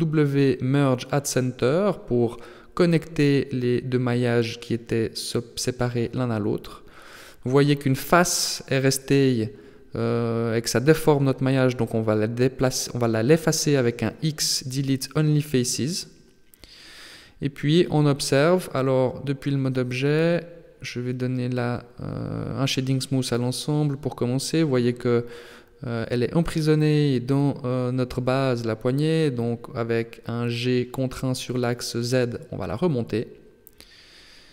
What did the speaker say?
wmerge add center pour connecter les deux maillages qui étaient séparés l'un à l'autre. Vous voyez qu'une face est restée et que ça déforme notre maillage, donc on va la déplacer, on va l'effacer avec un X delete only faces. Et puis on observe, alors depuis le mode objet, je vais donner là un shading smooth à l'ensemble pour commencer. Vous voyez que elle est emprisonnée dans notre base, la poignée, donc avec un G contraint sur l'axe Z, on va la remonter.